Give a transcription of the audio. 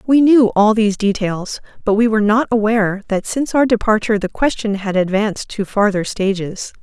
We knew all these details, but we were not aware that since our departure the question had advanced to farther stages.